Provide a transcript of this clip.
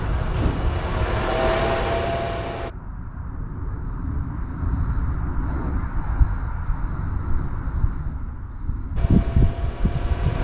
(no speech)